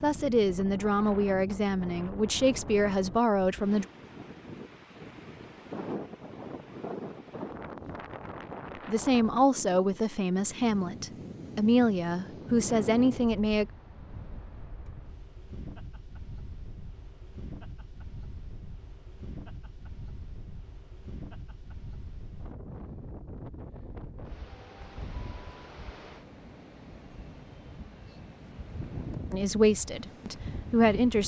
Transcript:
Thus it is in the drama we are examining, which Shakespeare has borrowed from the same also with the famous Hamlet. Emilia, who says anything it may is wasted, who had